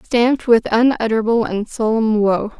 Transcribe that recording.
stamped with unutterable and solemn woe.